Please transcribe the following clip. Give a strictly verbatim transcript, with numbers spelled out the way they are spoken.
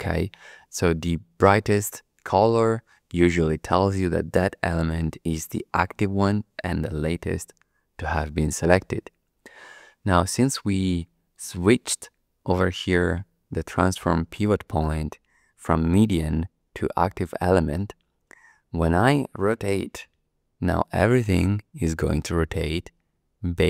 okay? So the brightest color usually tells you that that element is the active one and the latest to have been selected. Now, since we switched over here the transform pivot point from median to active element, when I rotate, now everything is going to rotate based